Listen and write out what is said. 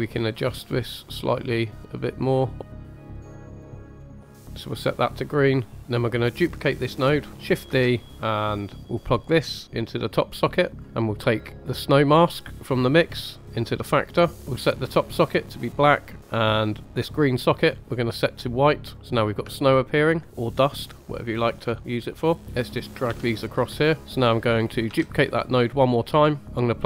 We can adjust this slightly a bit more. So we'll set that to green. Then we're going to duplicate this node, Shift D, and we'll plug this into the top socket, and we'll take the snow mask from the mix into the factor. We'll set the top socket to be black, and this green socket we're going to set to white. So now we've got snow appearing, or dust, whatever you like to use it for. Let's just drag these across here. So now I'm going to duplicate that node one more time. I'm going to